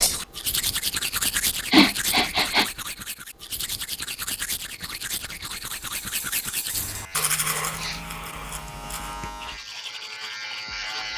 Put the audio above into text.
(no speech)